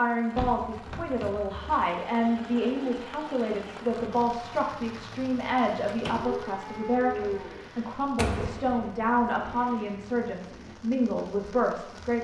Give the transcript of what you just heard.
iron ball was pointed a little high, and the angels calculated that the ball struck the extreme edge of the upper crest of the barricade and crumbled the stone down upon the insurgents, mingled with bursts of grape